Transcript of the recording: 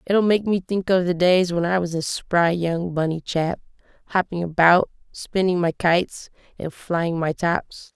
It'll make me think of the days when I was a spry young bunny chap, hopping about, spinning my kites, and flying my tops.